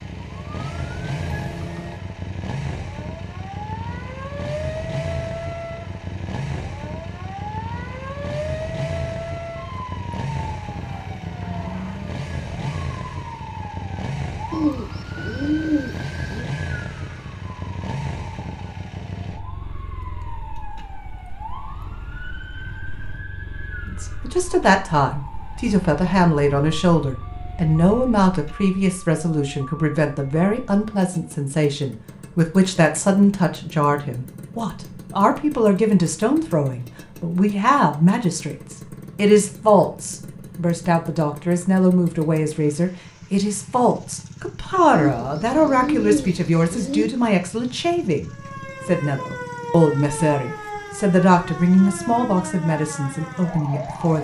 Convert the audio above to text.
Just at that time, Tito felt a hand laid on his shoulder, and no amount of previous resolution could prevent the very unpleasant sensation with which that sudden touch jarred him. What? Our people are given to stone throwing, but we have magistrates. It is false, burst out the doctor as Nello moved away his razor. It is false. Caparra, that oracular speech of yours is due to my excellent shaving, said Nello. Old Messeri, said the doctor, bringing a small box of medicines and opening it before them.